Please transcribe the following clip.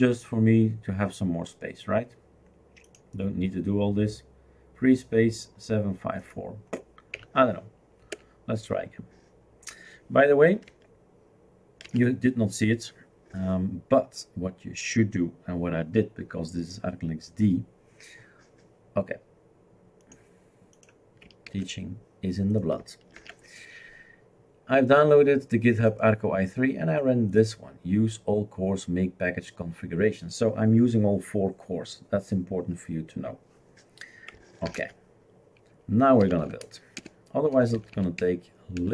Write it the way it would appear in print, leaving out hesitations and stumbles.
just for me to have some more space, right? Don't need to do all this. Free space 754. I don't know. Let's try again. By the way, you did not see it, but what you should do, and what I did, because this is ArcoLinux D. Okay. Teaching is in the blood. I've downloaded the GitHub Arco i3 and I ran this one. Use all cores, make package configuration. So I'm using all 4 cores. That's important for you to know. Okay. Now we're gonna build. Otherwise it's gonna take a little